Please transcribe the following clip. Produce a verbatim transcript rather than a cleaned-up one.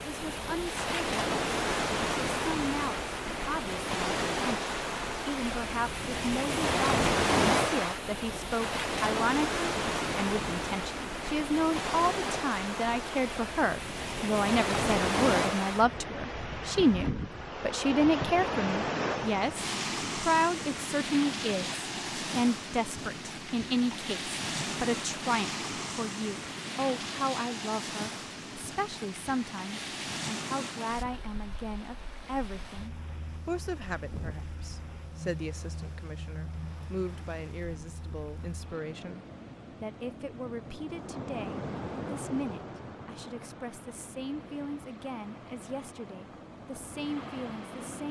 This was unmistakable. His son now, obviously intense, even perhaps with Moses concealed that he spoke ironically and with intention. She has known all the time that I cared for her, though I never said a word of my love to her. She knew, but she didn't care for me. Yes, proud it certainly is, and desperate in any case, but a triumph for you. Oh, how I love her, especially sometimes, and how glad I am again of everything. Force of habit, perhaps, said the assistant commissioner, moved by an irresistible inspiration. That if it were repeated today, this minute, I should express the same feelings again as yesterday. The same feelings, the same